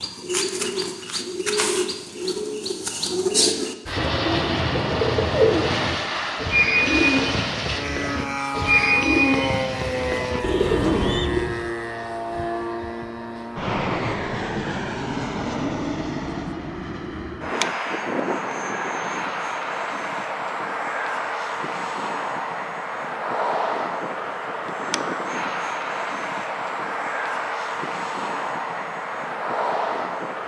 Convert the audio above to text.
(no speech)